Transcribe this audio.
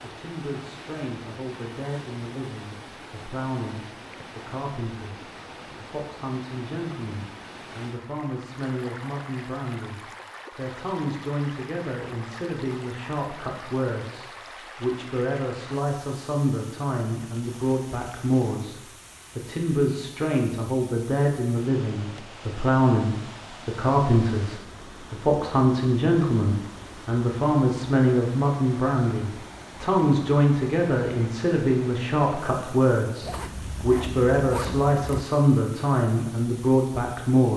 The kindred strain of all the dead and the living, the ploughman, the carpenter, the fox-hunting gentleman, and the farmer's smelling of mutton brandy. Their tongues join together in syllabing the sharp-cut words, which forever slice asunder time and the broad-backed moors. The timbers strain to hold the dead and the living, the ploughmen, the carpenters, the fox-hunting gentleman, and the farmer's smelling of mutton brandy. Tongues join together in syllabing the sharp-cut words, which forever slice asunder time and the broad-backed moors.